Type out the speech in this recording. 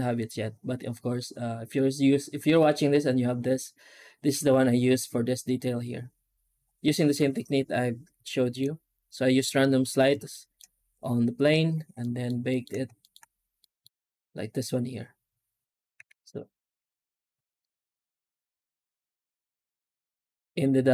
habits yet, but of course, if you're watching this and you have this is the one I use for this detail here, using the same technique I showed you. So I used random slides on the plane and then baked it like this one here. So ended up